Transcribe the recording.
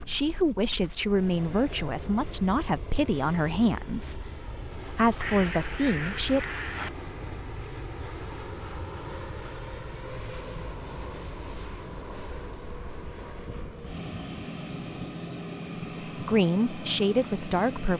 She who wishes to remain virtuous must not have pity on her hands. As for Zafin, she had... green, shaded with dark purple.